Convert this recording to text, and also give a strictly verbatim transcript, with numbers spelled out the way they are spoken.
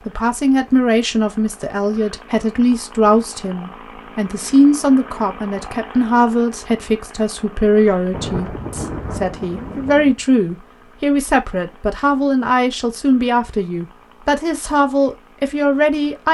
The passing admiration of Mister Elliot had at least roused him, and the scenes on the cob and at Captain Harville's had fixed her superiority, said he. Very true. Here we separate, but Harville and I shall soon be after you. That is, Harville, if you are ready, I